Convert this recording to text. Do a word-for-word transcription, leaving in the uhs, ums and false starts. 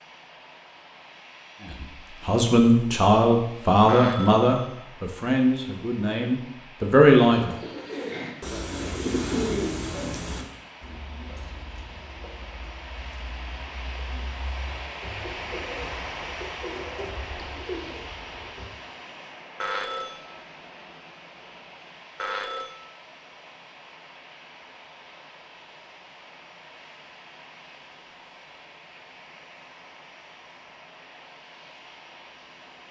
Husband, child, father, mother, her friends, her good name, the very life of her.